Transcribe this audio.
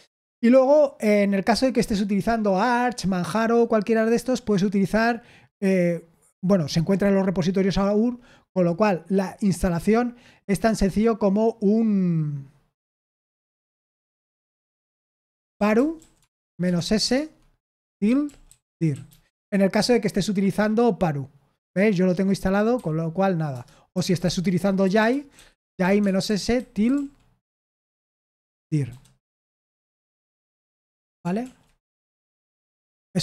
Y luego, en el caso de que estés utilizando Arch, Manjaro o cualquiera de estos, puedes utilizar, bueno, se encuentra en los repositorios AUR, con lo cual la instalación es tan sencillo como un paru -s -dir, en el caso de que estés utilizando paru. ¿Ves? Yo lo tengo instalado, con lo cual nada. O si estás utilizando yai -s -dir. ¿Vale?